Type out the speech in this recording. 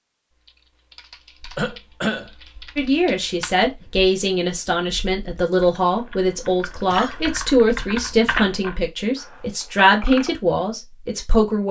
"100 years," she said, gazing in astonishment at the little hall with its old clock, its 2 or 3 stiff hunting pictures, its drab painted walls, its poker